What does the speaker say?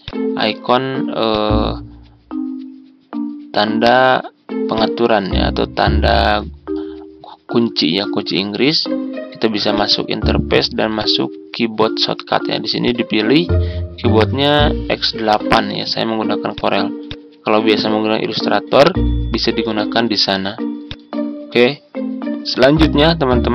icon tanda pengaturan ya, atau tanda kunci ya, kunci Inggris. Kita bisa masuk interface dan masuk keyboard shortcut ya. Di sini dipilih keyboardnya X8 ya. Saya menggunakan Corel. Kalau biasa menggunakan Illustrator bisa digunakan di sana. Oke. Selanjutnya teman-teman